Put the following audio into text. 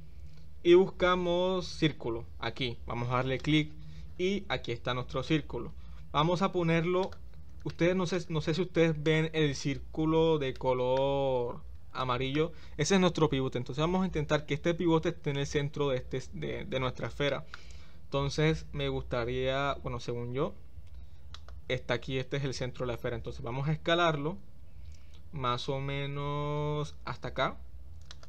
y buscamos círculo. Aquí vamos a darle clic y aquí está nuestro círculo. Vamos a ponerlo, ustedes no sé si ustedes ven el círculo de color amarillo. Ese es nuestro pivote. Entonces vamos a intentar que este pivote esté en el centro de nuestra esfera. Entonces me gustaría, bueno, según yo, está aquí, este es el centro de la esfera. Entonces vamos a escalarlo más o menos hasta acá.